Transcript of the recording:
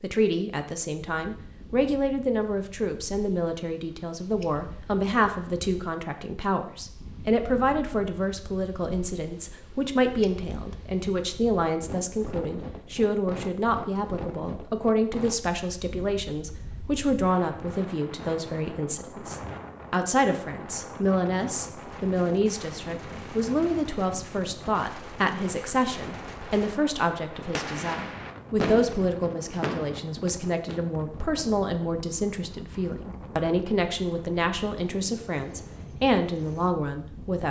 The treaty, at the same time, regulated the number of troops and the military details of the war on behalf of the two contracting powers, and it provided for diverse political incidents which might be entailed, and to which the alliance thus concluded should or should not be applicable according to the special stipulations which were drawn up with a view to those very incidents. Outside of France, Milaness, the Milanese district, was Louis XII's first thought at his accession and the first object of his desire. With those political miscalculations was connected a more personal and more disinterested feeling, without any connection with the national interests of France, and, in the long run, without